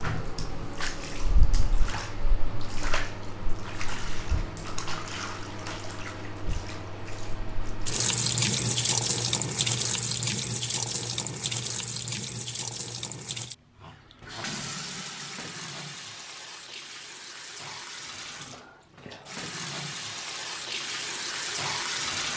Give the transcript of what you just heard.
(no speech)